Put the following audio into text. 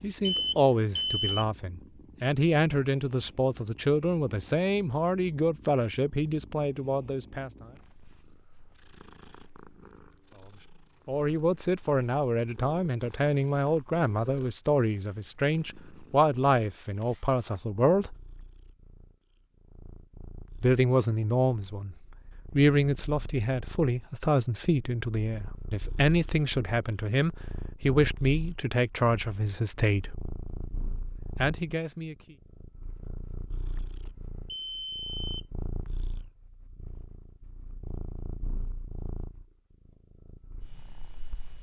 He seemed always to be laughing, and he entered into the sports of the children with the same hearty good fellowship he displayed toward those pastimes. Or he would sit for an hour at a time entertaining my old grandmother with stories of his strange wild life in all parts of the world. The building was an enormous one, rearing its lofty head fully 1,000 feet into the air. If anything should happen to him, he wished me to take charge of his estate, and he gave me a key.